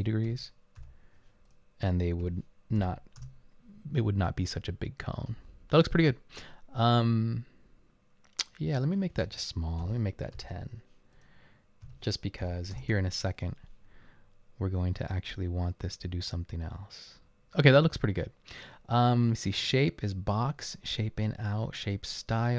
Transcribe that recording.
degrees, and it would not be such a big cone. That looks pretty good. Yeah, let me make that just small. Let me make that 10. Just because here in a second, we're going to actually want this to do something else. Okay, that looks pretty good. Let's see, shape is box, shape in, out, shape style.